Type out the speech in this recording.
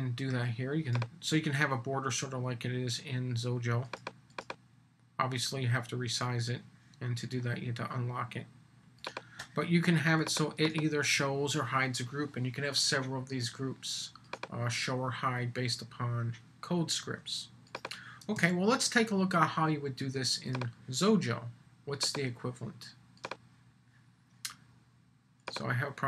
And do that here. You can have a border sort of like it is in Zojo. Obviously, you have to resize it, and to do that, you have to unlock it. But you can have it so it either shows or hides a group, and you can have several of these groups show or hide based upon code scripts. Okay, well, let's take a look at how you would do this in Zojo. What's the equivalent? So I have